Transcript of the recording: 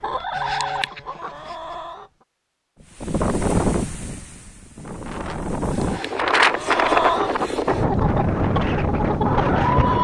(no speech)